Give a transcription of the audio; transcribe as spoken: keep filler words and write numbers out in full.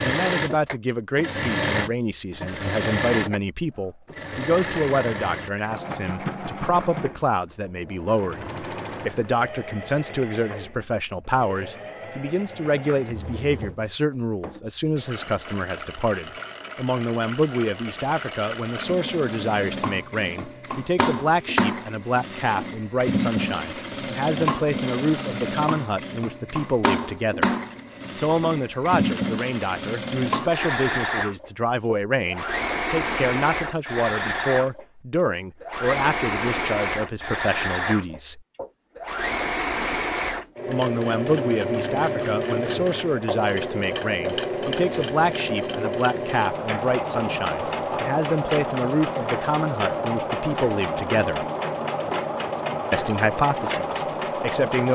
When a man is about to give a great feast in the rainy season and has invited many people, he goes to a weather doctor and asks him to prop up the clouds that may be lowering. If the doctor consents to exert his professional powers, he begins to regulate his behavior by certain rules as soon as his customer has departed. Among the Wambugwe of East Africa, when the sorcerer desires to make rain, he takes a black sheep and a black calf in bright sunshine and has them placed in the roof of the common hut in which the people live together. So among the Tarajas, the rain doctor, whose special business it is to drive away rain, takes care not to touch water before, during, or after the discharge of his professional duties. Among the Wambugwe of East Africa, when the sorcerer desires to make rain, he takes a black sheep and a black calf in bright sunshine and has them placed on the roof of the common hut in which the people live together. Testing hypotheses, accepting no